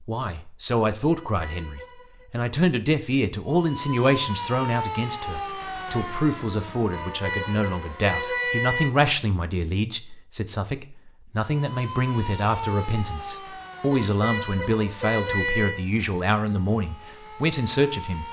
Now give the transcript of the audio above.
"Why, so I thought," cried Henry, and I turned a deaf ear to all insinuations thrown out against her, till proof was afforded which I could no longer doubt. "Do nothing rashly, my dear liege," said Suffolk; "nothing that may bring with it after repentance." Always alarmed when Billy failed to appear at the usual hour in the morning, went in search of him.